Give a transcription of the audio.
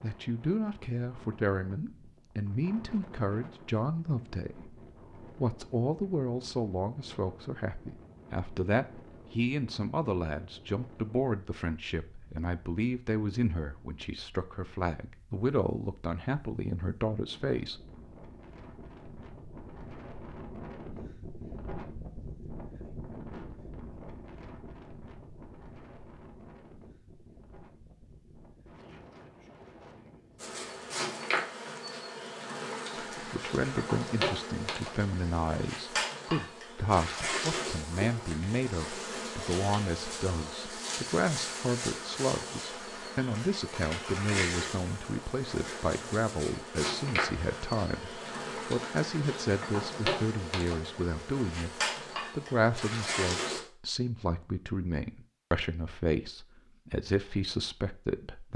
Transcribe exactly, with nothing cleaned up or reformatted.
that you do not care for Derriman, and mean to encourage John Loveday. What's all the world so long as folks are happy?" After that, he and some other lads jumped aboard the French ship, and I believe they was in her when she struck her flag. The widow looked unhappily in her daughter's face. Which rendered them interesting to feminine eyes. Good God, what can man be made of to go on as it does? The grass harbored slugs, and on this account the miller was known to replace it by gravel as soon as he had time. But as he had said this for thirty years without doing it, the grass and the slugs seemed likely to remain fresh in her face, as if he suspected